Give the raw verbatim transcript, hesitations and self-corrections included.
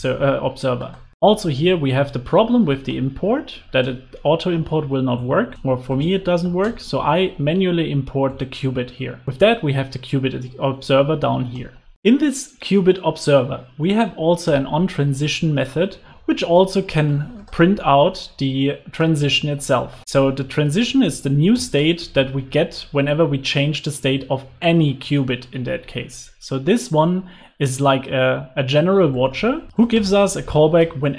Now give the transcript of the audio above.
uh, observer. Also here we have the problem with the import, that it, auto import will not work, or for me it doesn't work, so I manually import the qubit here. With that we have the qubit observer down here. In this qubit observer we have also an on-transition method, which also can print out the transition itself. So the transition is the new state that we get whenever we change the state of any qubit in that case. So this one is like a, a general watcher who gives us a callback whenever